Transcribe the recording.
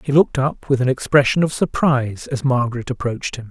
He looked up with an expression of surprise as Margaret approached him.